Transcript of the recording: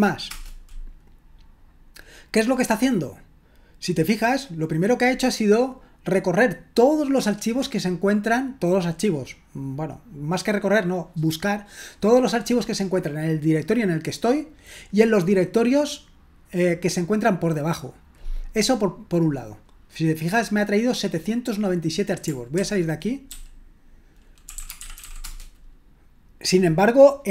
más. ¿Qué es lo que está haciendo? Si te fijas, lo primero que ha hecho ha sido recorrer todos los archivos que se encuentran, todos los archivos, bueno, más que recorrer, no, buscar todos los archivos que se encuentran en el directorio en el que estoy y en los directorios que se encuentran por debajo. Eso por un lado. Si te fijas, me ha traído 797 archivos. Voy a salir de aquí. Sin embargo,